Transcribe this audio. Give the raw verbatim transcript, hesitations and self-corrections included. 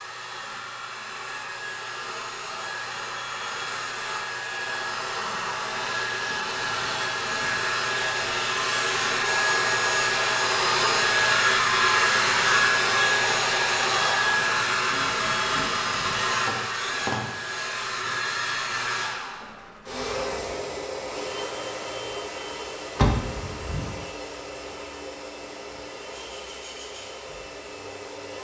(no speech)